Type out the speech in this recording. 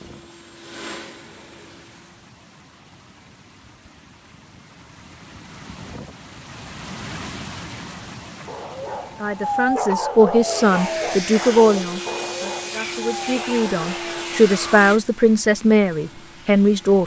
Either Francis or his son, the Duke of Orleans, as afterwards he agreed on, should espouse the Princess Mary, Henry's daughter.